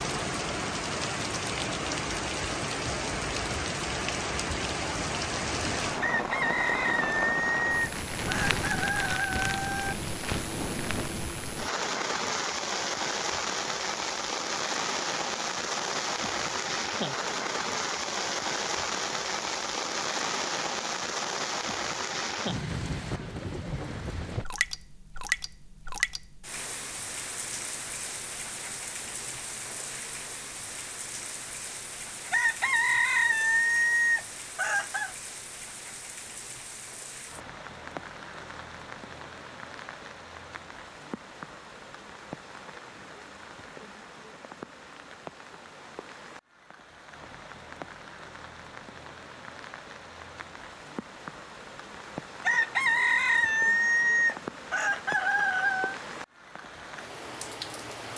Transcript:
(no speech)